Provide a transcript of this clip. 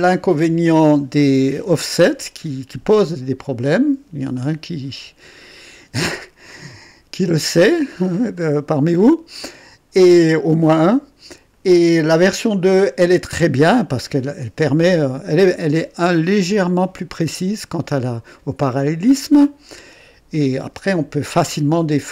L'inconvénient des offsets qui posent des problèmes, il y en a un qui le sait parmi vous, et au moins un. Et la version 2, elle est très bien parce qu'elle permet, elle est légèrement plus précise quant au parallélisme. Et après, on peut facilement